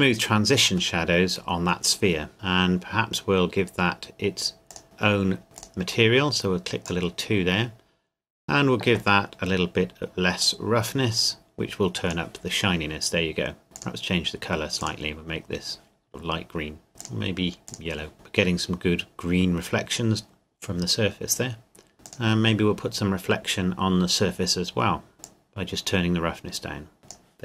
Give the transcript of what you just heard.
smooth transition shadows on that sphere, and perhaps we'll give that its own material. So we'll click the little 2 there, and we'll give that a little bit of less roughness, which will turn up the shininess. There you go. Perhaps change the colour slightly. We'll make this light green, maybe yellow. We're getting some good green reflections from the surface there. And maybe we'll put some reflection on the surface as well by just turning the roughness down.